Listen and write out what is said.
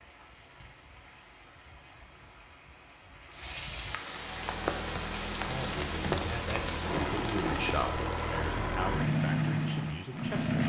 Shop. There's a powdering factory.